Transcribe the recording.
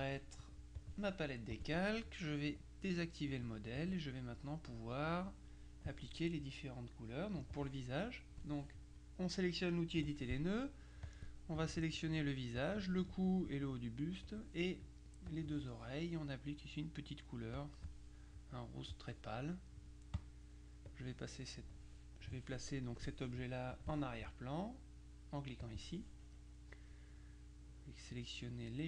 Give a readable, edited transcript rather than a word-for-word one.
être ma palette des calques, je vais désactiver le modèle et je vais maintenant pouvoir appliquer les différentes couleurs. Donc pour le visage, donc on sélectionne l'outil éditer les nœuds, on va sélectionner le visage, le cou et le haut du buste et les deux oreilles. On applique ici une petite couleur, un rose très pâle. Je vais placer donc cet objet là en arrière-plan en cliquant ici. Sélectionner les